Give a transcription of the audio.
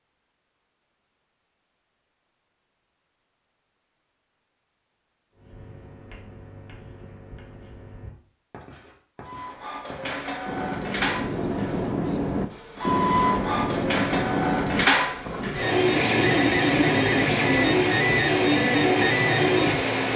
(no speech)